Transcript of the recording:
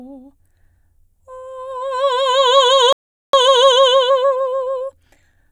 (no speech)